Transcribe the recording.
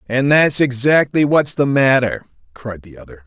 "And that's exactly what's the matter," cried the other.